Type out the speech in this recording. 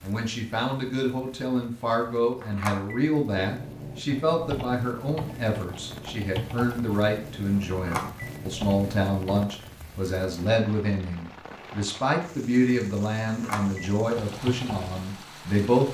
And when she found a good hotel in Fargo and had a real bath, she felt that by her own efforts she had earned the right to enjoy it. The small-town lunch was as lead within him. Despite the beauty of the land and the joy of pushing on, they both